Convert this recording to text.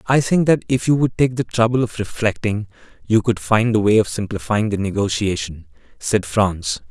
I think that if you would take the trouble of reflecting, you could find a way of simplifying the negotiation, said Franz.